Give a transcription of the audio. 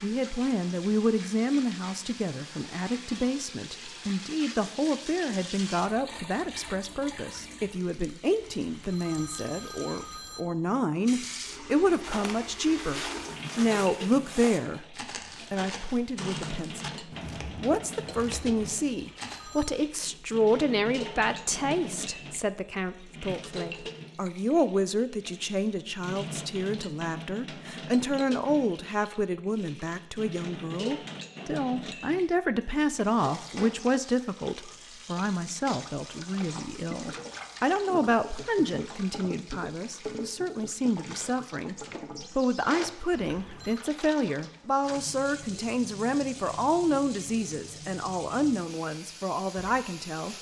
We had planned that we would examine the house together from attic to basement. Indeed, the whole affair had been got up for that express purpose. If you had been 18, the man said, or 9, it would have come much cheaper. Now, look there. And I pointed with a pencil. What's the first thing you see? What extraordinary bad taste, said the Count thoughtfully. Are you a wizard that you change a child's tear into laughter and turn an old, half-witted woman back to a young girl? Still, I endeavored to pass it off, which was difficult, for I myself felt really ill. I don't know about pungent, continued Pybus, who certainly seemed to be suffering, but with ice pudding, it's a failure. Bottle, sir, contains a remedy for all known diseases, and all unknown ones, for all that I can tell.